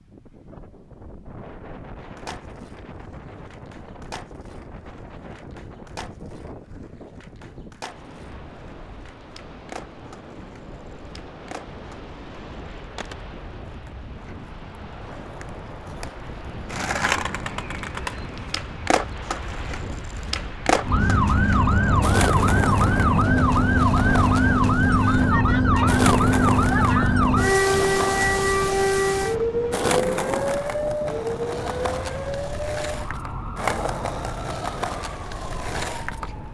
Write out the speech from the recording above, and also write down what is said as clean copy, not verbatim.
(no speech)